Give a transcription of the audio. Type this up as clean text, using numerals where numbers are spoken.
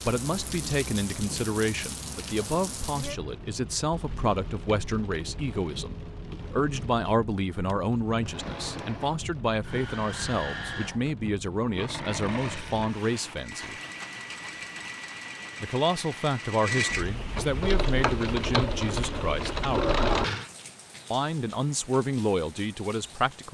But it must be taken into consideration that the above postulate is itself a product of Western race egoism, urged by our belief in our own righteousness and fostered by a faith in ourselves which may be as erroneous as our most fond race fancy. The colossal fact of our history is that we have made the religion of Jesus Christ our blind and unswerving loyalty to what is practically